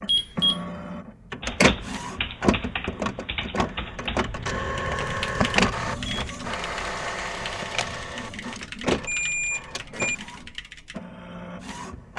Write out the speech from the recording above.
(no speech)